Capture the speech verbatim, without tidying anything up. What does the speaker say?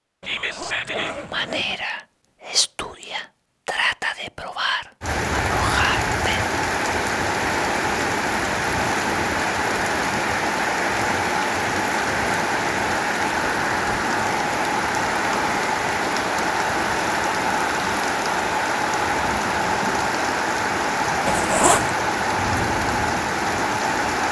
Manera, estudia, trata de probar, arrojarte.